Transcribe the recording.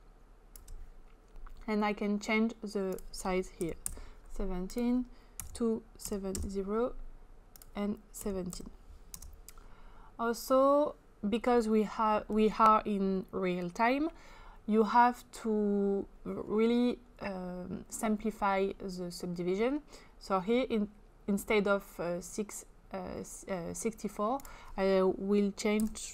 And I can change the size here, 17, 270 and 17. Also, because we are in real time, you have to really simplify the subdivision. So here, instead of 64, I will change